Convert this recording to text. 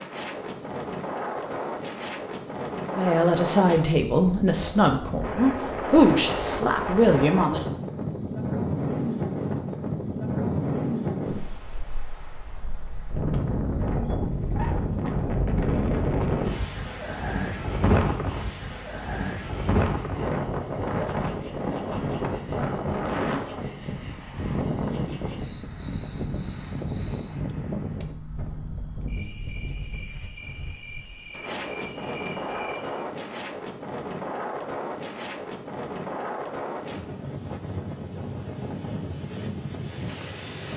Well, at a side table, in a snug corner, who should slap William on the...